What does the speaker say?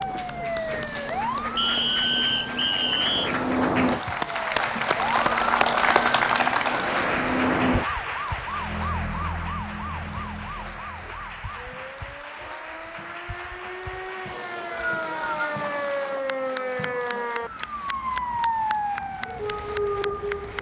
(no speech)